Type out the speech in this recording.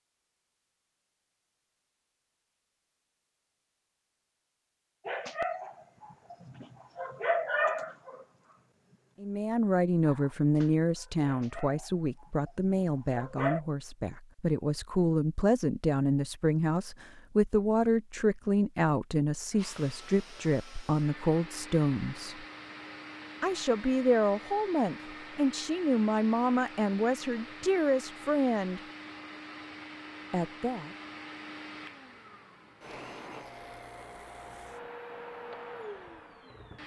A man riding over from the nearest town twice a week brought the mail bag on horseback, but it was cool and pleasant down in the spring house, with the water trickling out in a ceaseless drip-drip on the cold stones. I shall be there a whole month, and she knew my mama and was her dearest friend. At that,